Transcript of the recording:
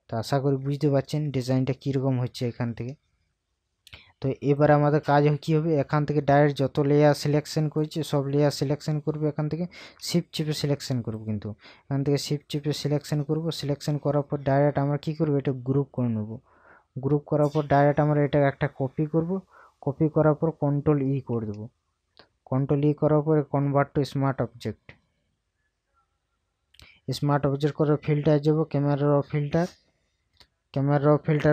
তো আশা করি বুঝতে পারছেন ডিজাইনটা কীরকম হচ্ছে এখান থেকে। তো এবার আমাদের কাজ কী হবে, এখান থেকে ডাইরেক্ট যত লেয়ার সিলেকশন করেছি সব লেয়ার সিলেকশন করবো। এখান থেকে শিফট চেপে সিলেকশন করবো, কিন্তু এখান থেকে শিফট চেপে সিলেকশন করবো। সিলেকশন করার পর ডাইরেক্ট আমরা কী করবো, এটা গ্রুপ করে নেবো। গ্রুপ করার পর ডাইরেক্ট আমরা এটা একটা কপি করব। কপি করার পর কন্ট্রোল ই করে দেবো। কন্ট্রোল ই করার পরে convert to smart object. Smart object করে ফিল্টার যাব, ক্যামেরা র ফিল্টার। ক্যামেরা র ফিল্টার